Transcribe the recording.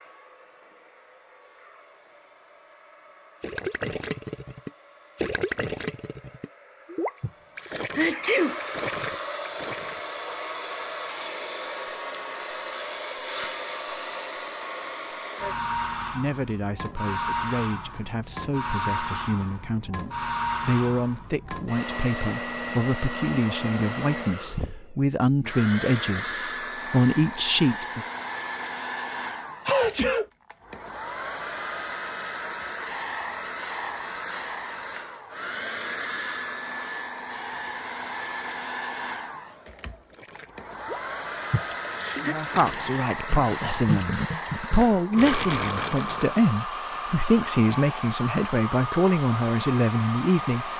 Never did I suppose that rage could have so possessed a human countenance. They were on thick white paper, of a peculiar shade of whiteness, with untrimmed edges. On each sheet... Hark's right, Paul Lessingham. Paul Lessingham, prompted M, who thinks he is making some headway by calling on her at 11 in the evening,